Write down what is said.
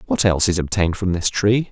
What else is obtained from this tree?